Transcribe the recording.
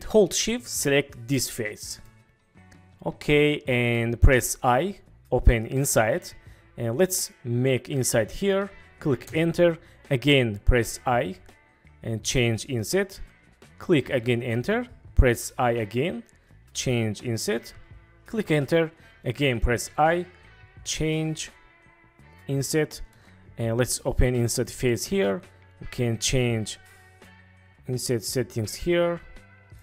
hold Shift, select this face. Okay, and press I, open inside, and let's make inside here. Click enter, again press I and change inset. Click again enter, press I again, change inset. Click enter, again press I, change inset, and let's open inside face here. We can change inset settings here.